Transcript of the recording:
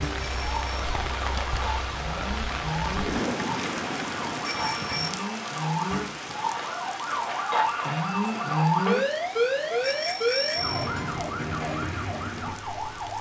(no speech)